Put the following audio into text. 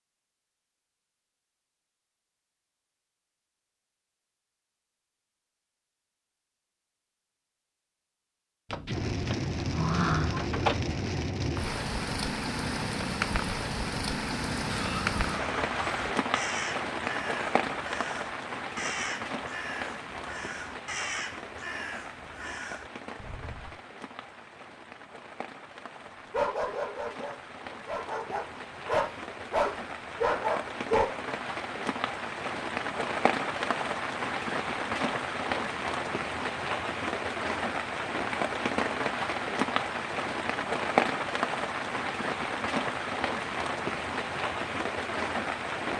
(no speech)